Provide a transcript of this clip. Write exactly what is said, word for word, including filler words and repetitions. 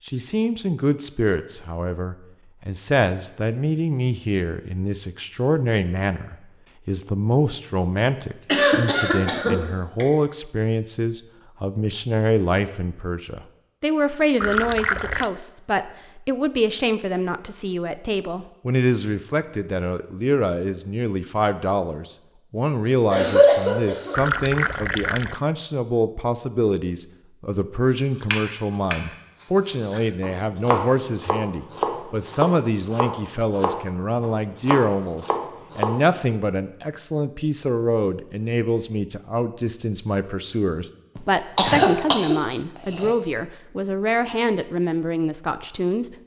She seems in good spirits, however, and says that meeting me here in this extraordinary manner is the most romantic incident in her whole experiences of missionary life in Persia. They were afraid of the noise of the toasts, but it would be a shame for them not to see you at table. When it is reflected that a lira is nearly five dollars, one realizes from this something of the unconscionable possibilities of the Persian commercial mind. Fortunately, they have no horses handy, but some of these lanky fellows can run like deer almost, and nothing but an excellent piece of road enables me to outdistance my pursuers. But a second cousin of mine, a drovier, was a rare hand at remembering the Scotch tunes.